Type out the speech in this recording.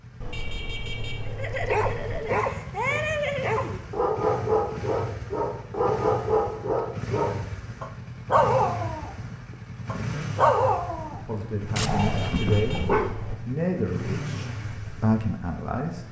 Positive happening today. Nether, which I can analyze.